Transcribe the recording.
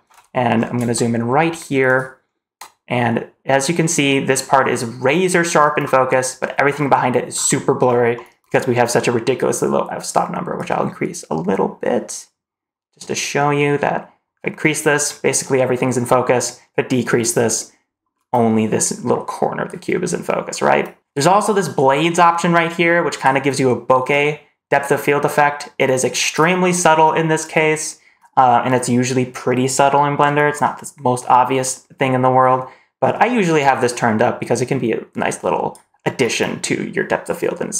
And I'm going to zoom in right here. And as you can see, this part is razor sharp in focus, but everything behind it is super blurry because we have such a ridiculously low f-stop number, which I'll increase a little bit just to show you that if I increase this, basically everything's in focus. If I decrease this, only this little corner of the cube is in focus, right? There's also this blades option right here, which kind of gives you a bokeh depth of field effect. It is extremely subtle in this case, and it's usually pretty subtle in Blender. It's not the most obvious thing in the world, but I usually have this turned up because it can be a nice little addition to your depth of field in